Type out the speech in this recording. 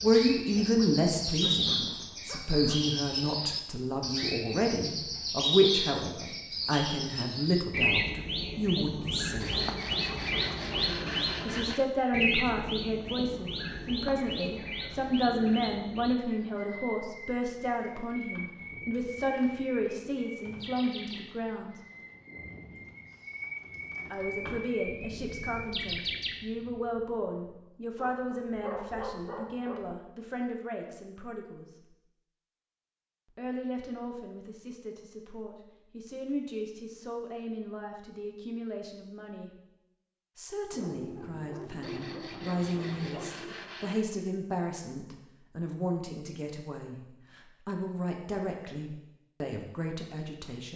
Were you even less pleasing, supposing her not to love you already, of which, however, I can have little doubt, you would be certain? As he stepped out on the path he heard voices, and presently some dozen men, one of whom held a horse, burst out upon him, and with sudden fury seized and flung him to the ground. I was a plebeian, a ship's carpenter. You were well born. Your father was a man of fashion, a gambler, the friend of rakes and prodigals. Early left an orphan with a sister to support, he soon reduced his sole aim in life to the accumulation of money. "Certainly," cried Fanny, rising in haste, the haste of embarrassment and of wanting to get away. "I will write directly." "Day of greater agitation?"